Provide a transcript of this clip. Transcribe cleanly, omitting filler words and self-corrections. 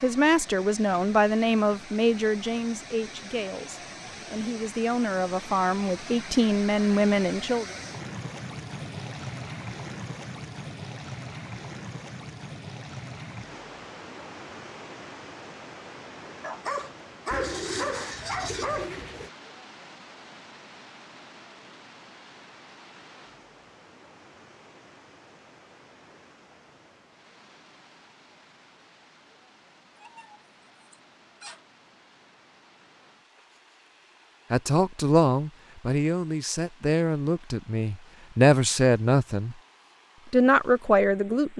His master was known by the name of Major James H. Gales, and he was the owner of a farm with 18 men, women, and children. I talked along, but he only sat there and looked at me, never said nothing. Did not require the gluten.